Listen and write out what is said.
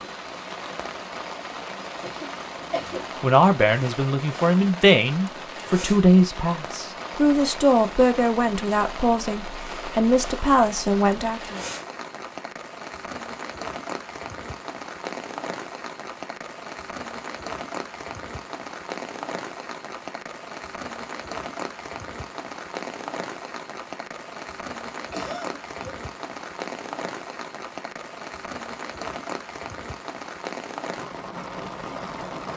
when our bairn has been looking for him in vain for 2 days past. Through the store Birger went without pausing, and Mr. Palliser went after him.